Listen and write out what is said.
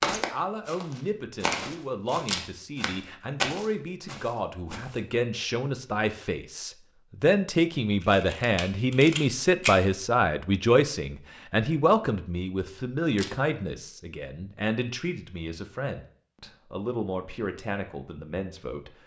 by Allah omnipotent, we were longing to see thee, and glory be to God who hath again shown us thy face." Then taking me by the hand, he made me sit by his side, rejoicing, and he welcomed me with familiar kindness again, and entreated me as a friend. A little more puritanical than the men's vote,